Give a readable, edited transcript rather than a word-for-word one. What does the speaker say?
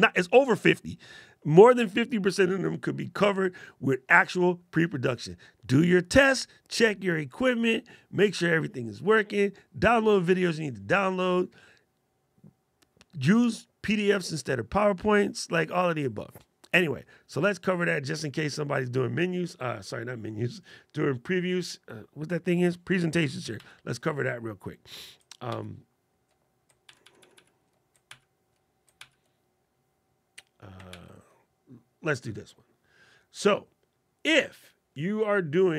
It's over 50. More than 50% of them could be covered with actual pre-production. Do your tests, check your equipment, make sure everything is working, download videos you need to download, use PDFs instead of PowerPoints, like all of the above. Anyway, so let's cover that just in case somebody's doing menus. Sorry, not menus. Doing previews. What that thing is? Presentations here. Let's cover that real quick. Let's do this one. So if you are doing